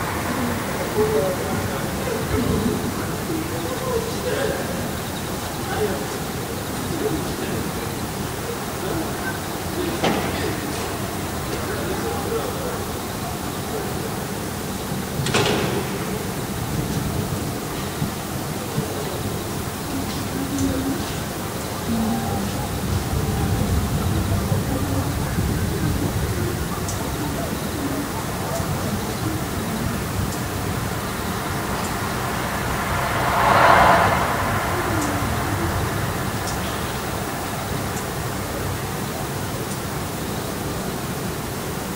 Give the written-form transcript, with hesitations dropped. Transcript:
(no speech)